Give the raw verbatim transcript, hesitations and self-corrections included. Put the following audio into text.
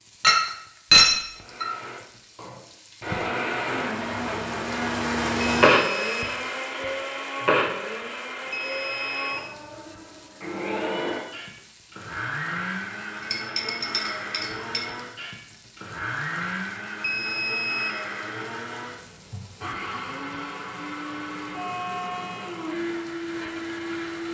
(no speech)